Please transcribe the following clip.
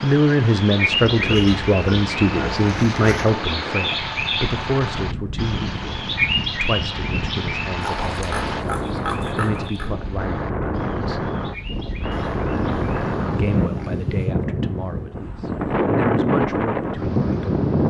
Miller and his men struggled to release Robin and Stubler so that these might help in the fray, but the foresters were too weak for it. Twice did Lynch get his hands upon Robin's traps, only to be plucked right out of their hands. Gamewell by the day after tomorrow at least, and there was much work between Rico